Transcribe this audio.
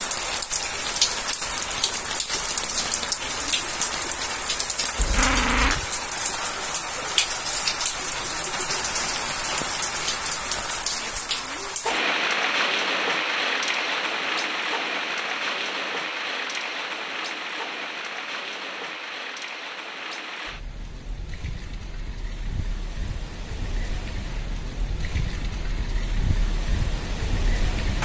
(no speech)